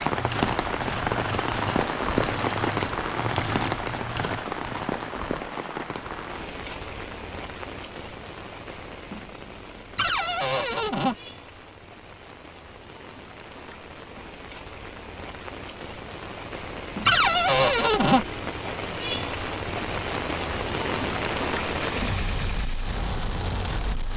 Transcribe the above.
(no speech)